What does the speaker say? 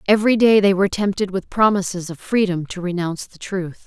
Every day they were tempted with promises of freedom to renounce the truth.